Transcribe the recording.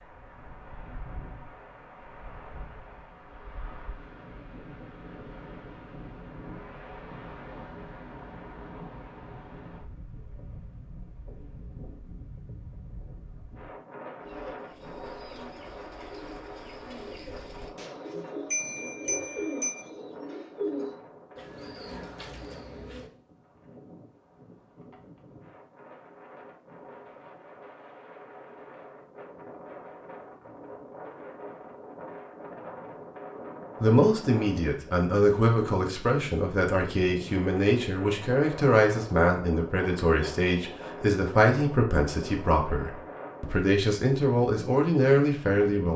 The most immediate and unequivocal expression of that archaic human nature which characterizes man in the predatory stage is the fighting propensity proper. The predaceous interval is ordinarily fairly well